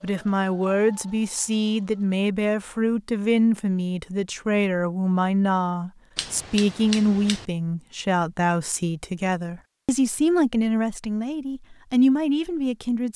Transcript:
But if my words be seed that may bear fruit of infamy to the traitor whom I gnaw, speaking and weeping shalt thou see together. You seem like an interesting lady, and you might even be a kindred